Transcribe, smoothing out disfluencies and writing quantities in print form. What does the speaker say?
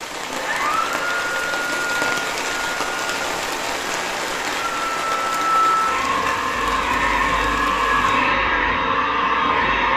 (no speech)